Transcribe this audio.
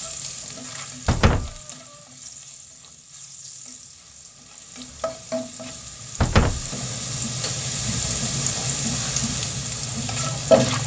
(no speech)